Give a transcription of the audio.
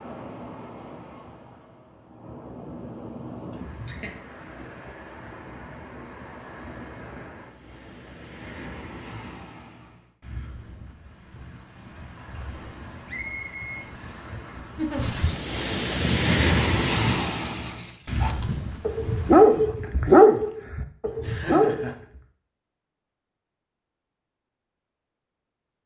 (no speech)